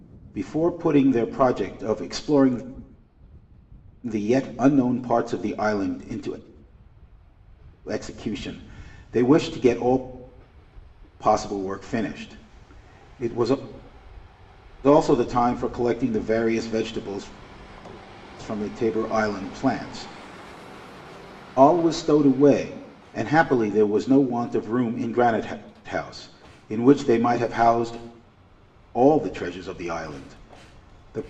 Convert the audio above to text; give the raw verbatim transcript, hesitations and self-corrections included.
Before putting their project of exploring the yet unknown parts of the island into execution, they wished to get all possible work finished. It was also the time for collecting the various vegetables from the Tabor Island plants. All was stowed away, and happily there was no want of room in Granite House, in which they might have housed all the treasures of the island. The